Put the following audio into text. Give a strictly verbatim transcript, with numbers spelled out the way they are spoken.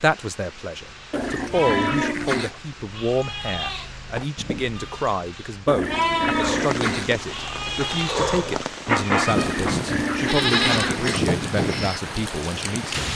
That was their pleasure, to quarrel who should hold a heap of warm hair, and each begin to cry because both, after struggling to get it, refused to take it. Isn't the misogynists? She probably cannot appreciate the better class of people when she meets them.